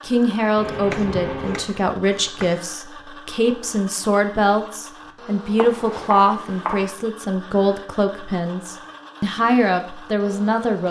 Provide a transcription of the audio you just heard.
King Harold opened it and took out rich gifts, capes and sword belts, and beautiful cloth and bracelets and gold cloak pins. And higher up there was another room